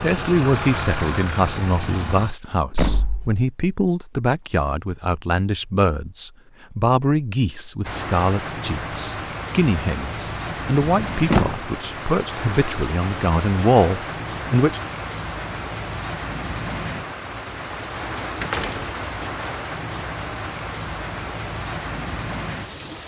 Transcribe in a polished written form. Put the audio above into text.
Scarcely was he settled in Hâselnoss's vast house, when he peopled the backyard with outlandish birds, Barbary geese with scarlet cheeks, guinea hens, and a white peacock which perched habitually on the garden wall, and which